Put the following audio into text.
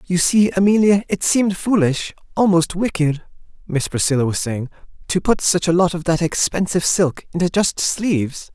You see, Amelia, it seemed foolish, almost wicked, Miss Priscilla was saying, to put such a lot of that expensive silk into just sleeves.